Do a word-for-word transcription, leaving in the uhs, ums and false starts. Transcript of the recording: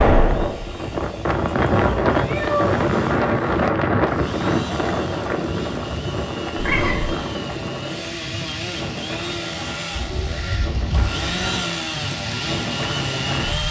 (no speech)